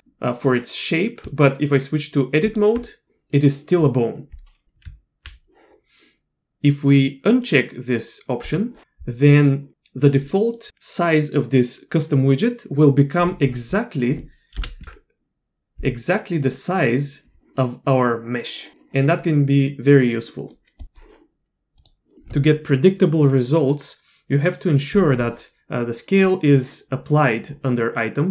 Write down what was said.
for its shape, but if I switch to edit mode, it is still a bone. If we uncheck this option, then the default size of this custom widget will become exactly the size of our mesh. And that can be very useful. To get predictable results, you have to ensure that the scale is applied under item.